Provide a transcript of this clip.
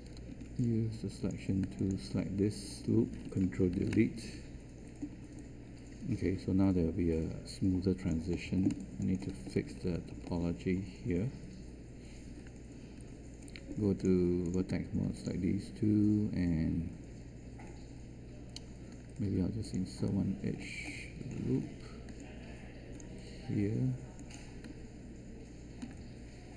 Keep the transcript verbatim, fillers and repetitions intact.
Use the selection to select this loop, Control Delete. Okay, so now there will be a smoother transition. I need to fix the topology here. Go to vertex modes like these two, and maybe I'll just insert one edge loop here.